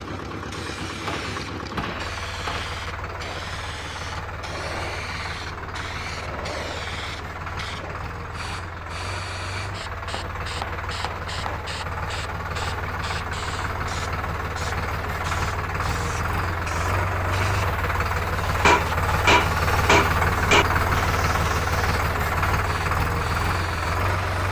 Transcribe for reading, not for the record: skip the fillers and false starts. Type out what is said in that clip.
(no speech)